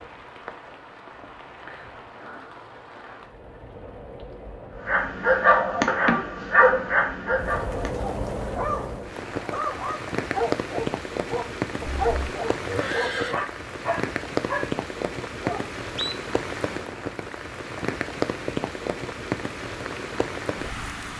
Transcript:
(no speech)